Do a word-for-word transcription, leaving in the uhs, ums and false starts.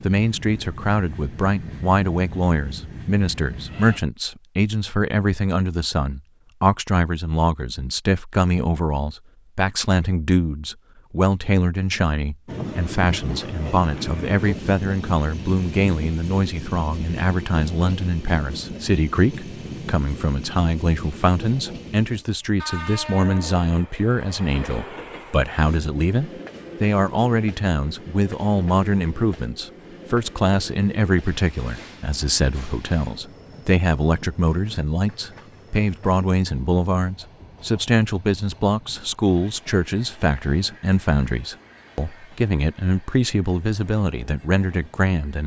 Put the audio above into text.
The main streets are crowded with bright, wide-awake lawyers, ministers, merchants, agents for everything under the sun, ox drivers and loggers in stiff, gummy overalls, back-slanting dudes, well-tailored and shiny, and fashions and bonnets of every feather and color bloom gaily in the noisy throng and advertise London and Paris. City Creek, coming from its high glacial fountains, enters the streets of this Mormon Zion pure as an angel. But how does it leave it? They are already towns with all modern improvements, first class in every particular, as is said of hotels. They have electric motors and lights, paved broadways and boulevards, substantial business blocks, schools, churches, factories, and foundries, giving it an appreciable visibility that rendered it grand and